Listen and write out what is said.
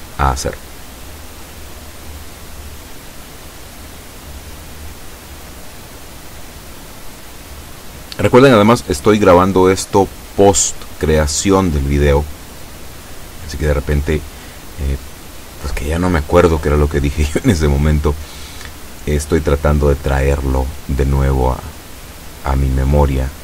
hacer. Recuerden, además estoy grabando esto post creación del video, así que de repente pues que ya no me acuerdo qué era lo que dije yo en ese momento. Estoy tratando de traerlo de nuevo a mi memoria